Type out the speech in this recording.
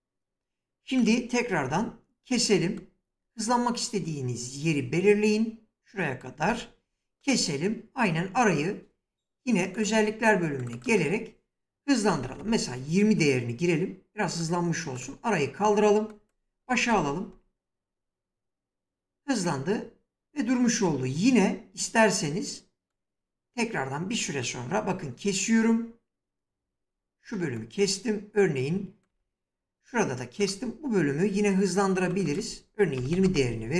Şimdi tekrardan keselim. Hızlanmak istediğiniz yeri belirleyin. Şuraya kadar keselim. Aynen arayı yine özellikler bölümüne gelerek hızlandıralım. Mesela 20 değerini girelim. Biraz hızlanmış olsun. Arayı kaldıralım. Başa alalım. Hızlandı ve durmuş oldu. Yine isterseniz tekrardan bir süre sonra bakın kesiyorum. Şu bölümü kestim. Örneğin şurada da kestim. Bu bölümü yine hızlandırabiliriz. Örneğin 20 değerini verelim.